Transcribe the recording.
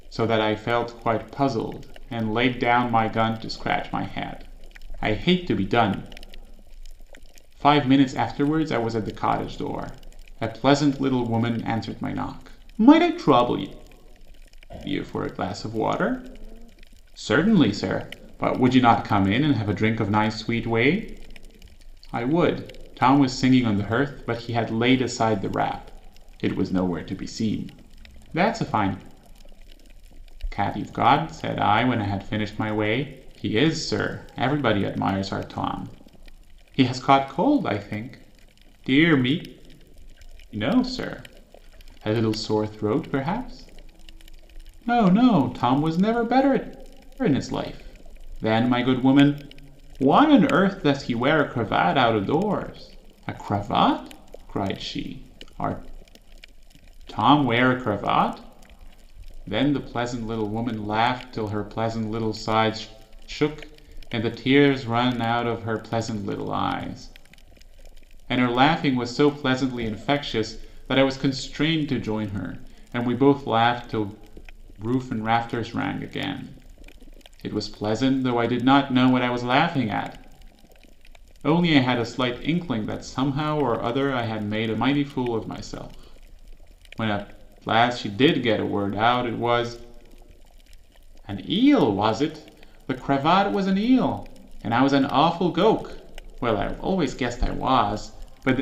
so that I felt quite puzzled and laid down my gun to scratch my head. I hate to be done. 5 minutes afterwards I was at the cottage door. A pleasant little woman answered my knock. "Might I trouble you for a glass of water?" "Certainly, sir, but would you not come in and have a drink of nice sweet whey?" I would. Tom was singing on the hearth, but he had laid aside the wrap. It was nowhere to be seen. "That's a fine cat you've got," said I when I had finished my whey. "He is, sir. Everybody admires our Tom." "He has caught cold, I think." "Dear me, no, sir." "A little sore throat, perhaps?" No, Tom was never better in his life." "Then, my good woman, why on earth does he wear a cravat out of doors?" "A cravat?" cried she. "Our Tom wear a cravat?" Then the pleasant little woman laughed till her pleasant little sides shook, and the tears ran out of her pleasant little eyes. And her laughing was so pleasantly infectious that I was constrained to join her, and we both laughed till roof and rafters rang again. It was pleasant, though I did not know what I was laughing at. Only I had a slight inkling that somehow or other I had made a mighty fool of myself. When at last she did get a word out, it was, "An eel, was it? The cravat was an eel, and I was an awful goke. Well, I always guessed I was,